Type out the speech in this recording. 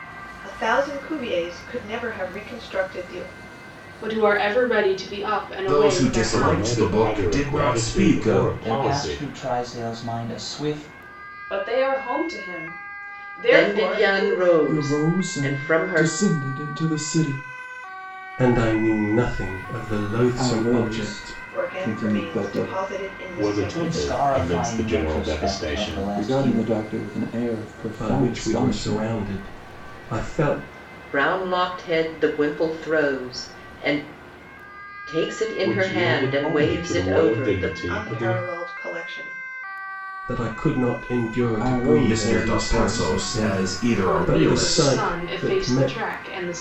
1,000 Cuviers could never have reconstructed the... But who are ever ready to be up and away. Those who disliked the book did not speak of policy. Who Trisdale's mind a swift... But they are home to him. Then Vivian rose and from her descended into the city. And I knew nothing of the loathsome object. Deposited in was a temper amidst the general devastation. Regarding the doctor with an air of profound which we were surrounded, I felt... Brown locked head the wimple throws, and takes it in her hand and waves it over the unparalleled collection. That I could not endure to breathe. Mr. Dos Passos says either are realists. Sun effaced the track and the